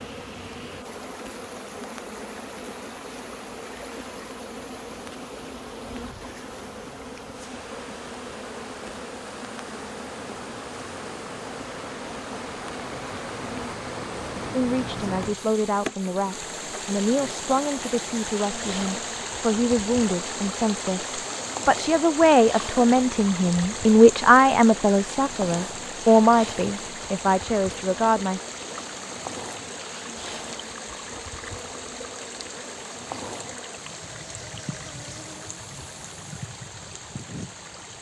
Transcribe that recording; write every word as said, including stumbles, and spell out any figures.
We reached him as he floated out from the wreck, and Emil sprung into the sea to rescue him, for he was wounded and senseless. But she has a way of tormenting him, in which I am a fellow sufferer, or might be, if I chose to regard myself.